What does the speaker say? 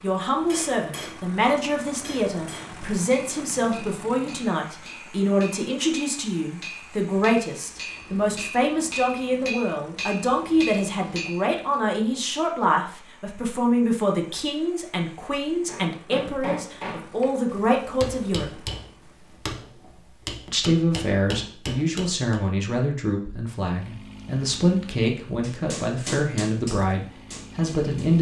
Your humble servant, the manager of this theatre, presents himself before you tonight in order to introduce to you the greatest, the most famous donkey in the world, a donkey that has had the great honor in his short life of performing before the kings and queens and emperors of all the great courts of Europe. State of affairs, the usual ceremonies rather droop and flag, and the splendid cake, when cut by the fair hand of the bride, has but an